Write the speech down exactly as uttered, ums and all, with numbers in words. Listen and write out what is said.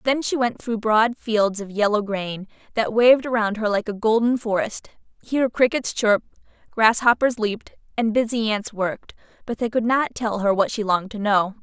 Then she went through broad fields of yellow grain that waved around her like a golden forest. Here crickets chirped, grasshoppers leaped, and busy ants worked, but they could not tell her what she longed to know.